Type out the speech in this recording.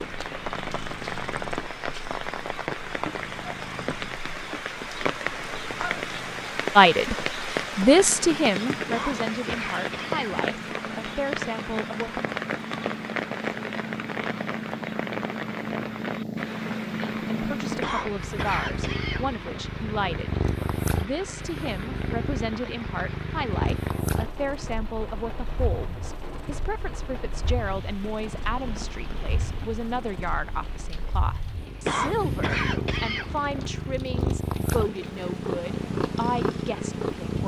Lighted. This, to him, represented in part high life, a fair sample of what... and purchased a couple of cigars, one of which he lighted. This, to him, represented in part high life, a fair sample of what the whole was. His preference for Fitzgerald and Moy's Adams Street place was another yard off the same cloth. Silver and fine trimmings boded no good. I guessed what they were.